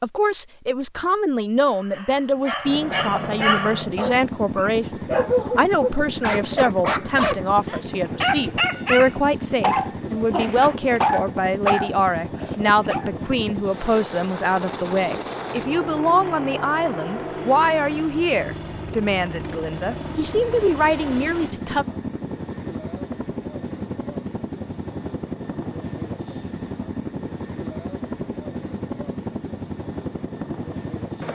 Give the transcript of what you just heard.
Of course, it was commonly known that Benda was being sought by universities and corporations. I know personally of several tempting offers he had received. They were quite safe, and would be well cared for by Lady Aurex, now that the queen who opposed them was out of the way. "If you belong on the island, why are you here?" demanded Glinda. He seemed to be writing merely to cover